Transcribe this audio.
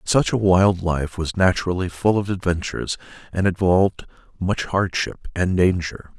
Such a wild life was naturally full of adventures and involved much hardship and danger.